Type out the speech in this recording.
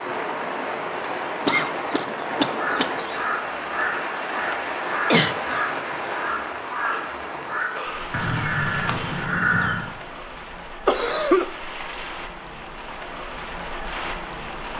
(no speech)